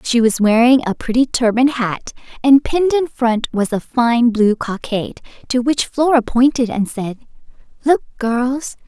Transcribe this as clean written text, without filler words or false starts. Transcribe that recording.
She was wearing a pretty turban hat, and pinned in front was a fine blue cockade, to which Flora pointed and said, "Look, girls,